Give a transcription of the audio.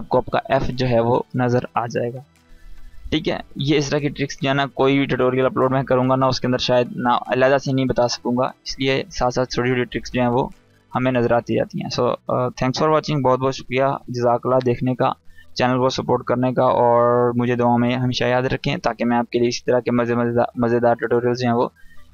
आपको आपका F जो है वो नज़र आ जाएगा। ठीक है, ये इस तरह की ट्रिक्स जो है ना कोई भी ट्यूटोरियल अपलोड मैं करूँगा ना उसके अंदर शायद ना अलग से नहीं बता सकूँगा, इसलिए साथ साथ छोटी छोटी ट्रिक्स जो हैं वो हमें नज़र आती जाती हैं। सो थैंक्स फॉर वाचिंग, बहुत बहुत शुक्रिया, जज़ाकल्लाह देखने का, चैनल को सपोर्ट करने का, और मुझे दुआ में हमेशा याद रखें ताकि मैं आपके लिए इसी तरह के मज़ेदार ट्यूटोरियल्स जो हैं वो